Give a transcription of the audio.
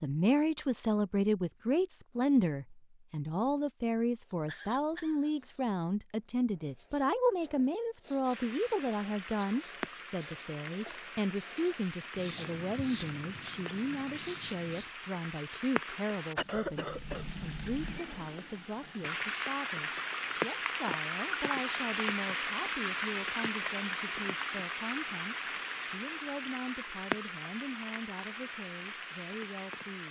The marriage was celebrated with great splendor, and all the fairies for 1,000 leagues round attended it. "But I will make amends for all the evil that I have done," said the fairy, and refusing to stay for the wedding dinner, she remounted her chariot, drawn by 2 terrible serpents, and flew to the palace of Graciosa's father. "Yes, sire, but I shall be most happy if you will condescend to taste their contents." He and Grognon departed hand in hand out of the cave, very well pleased.